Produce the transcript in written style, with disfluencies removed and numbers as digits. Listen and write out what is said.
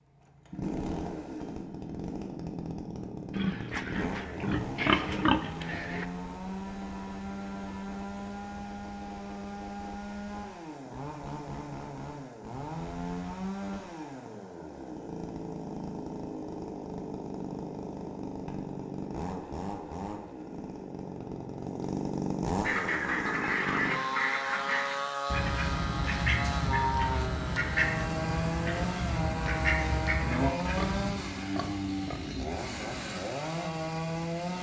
(no speech)